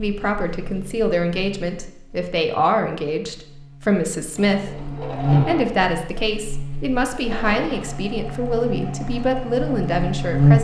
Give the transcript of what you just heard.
be proper to conceal their engagement, if they are engaged, from Mrs. Smith, and if that is the case, it must be highly expedient for Willoughby to be but little in Devonshire at present.